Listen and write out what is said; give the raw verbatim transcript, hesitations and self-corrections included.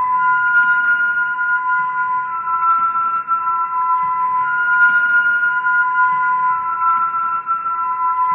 (no speech)